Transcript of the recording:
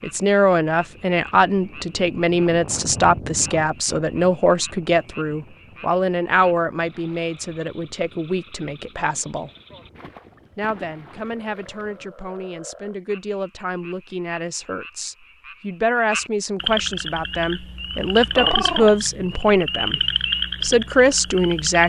It's narrow enough, and it oughtn't to take many minutes to stop this gap so that no horse could get through, while in an hour it might be made so that it would take a week to make it passable. Now then, come and have a turn at your pony and spend a good deal of time looking at his hurts. You'd better ask me some questions about them, and lift up his hooves and point at them," said Chris, doing exactly